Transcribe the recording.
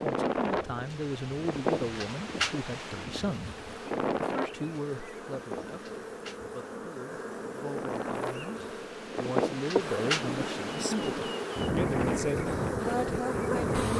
Once upon a time, there was an old widow woman who had 3 sons. The first 2 were clever enough, but the third, Volvo, was a little better than the simpleton. Together it said, God help my